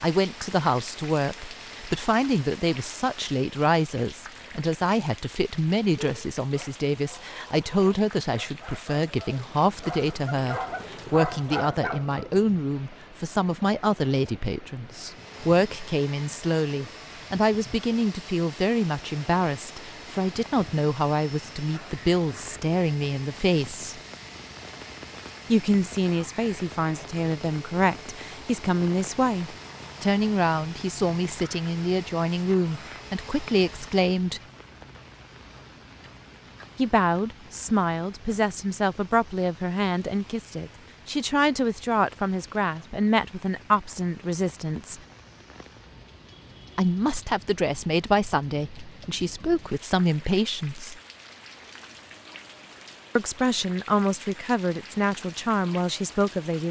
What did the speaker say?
I went to the house to work, but finding that they were such late risers, and as I had to fit many dresses on Mrs. Davis, I told her that I should prefer giving half the day to her, working the other in my own room for some of my other lady patrons. Work came in slowly, and I was beginning to feel very much embarrassed, for I did not know how I was to meet the bills staring me in the face. You can see in his face he finds the tale of them correct. He's coming this way. Turning round, he saw me sitting in the adjoining room, and quickly exclaimed. He bowed, smiled, possessed himself abruptly of her hand, and kissed it. She tried to withdraw it from his grasp, and met with an obstinate resistance. I must have the dress made by Sunday, and she spoke with some impatience. Her expression almost recovered its natural charm while she spoke of Lady